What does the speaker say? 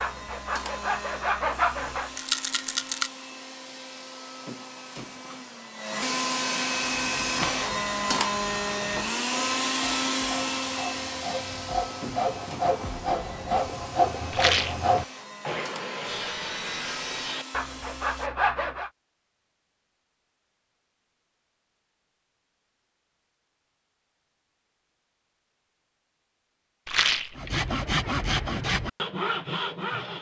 (no speech)